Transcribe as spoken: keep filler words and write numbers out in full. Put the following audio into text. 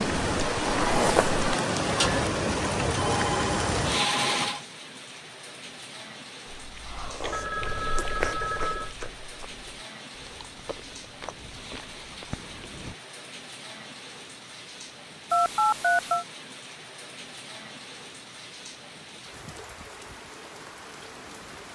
(no speech)